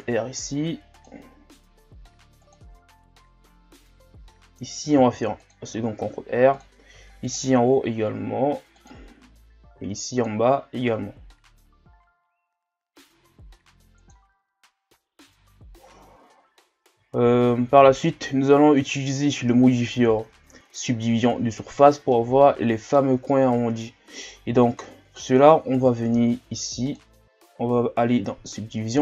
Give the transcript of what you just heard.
R ici. Ici, on va faire un second CTRL R. Ici en haut également. Et ici en bas également. Par la suite, nous allons utiliser le modifier subdivision de surface pour avoir les fameux coins arrondis. Et donc, cela, on va venir ici. On va aller dans subdivision.